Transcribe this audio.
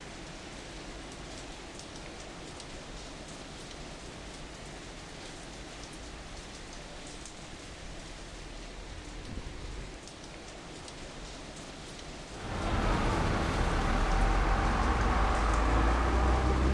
(no speech)